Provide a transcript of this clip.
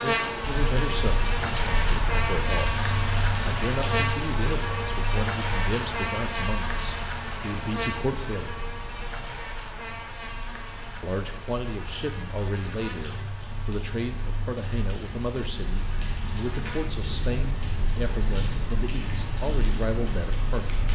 Well, they better suffer consequences if they're harmed. I dare not continue the evidence with one who condemns the gods among us. It would be to court failure. A large quantity of shipping already lay there, for the trade of Cartagena with the mother city and with the ports of Spain, Africa, and the East already rivaled that of Carthage.